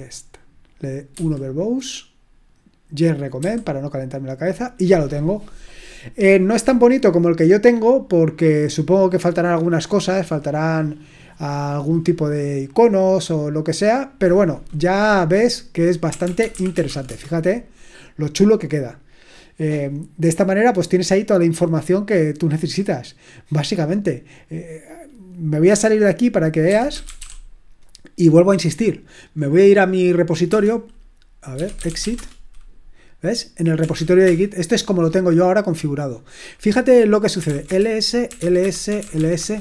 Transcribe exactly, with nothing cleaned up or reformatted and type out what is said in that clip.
Este. Le uno verbose. Yes recommend para no calentarme la cabeza. Y ya lo tengo. Eh, no es tan bonito como el que yo tengo porque supongo que faltarán algunas cosas. Faltarán algún tipo de iconos o lo que sea. Pero bueno, ya ves que es bastante interesante. Fíjate lo chulo que queda. Eh, de esta manera pues tienes ahí toda la información que tú necesitas. Básicamente. Eh, me voy a salir de aquí para que veas. Y vuelvo a insistir. Me voy a ir a mi repositorio. A ver, exit. ¿Ves? En el repositorio de Git. Este es como lo tengo yo ahora configurado. Fíjate lo que sucede. ls, ls, ls.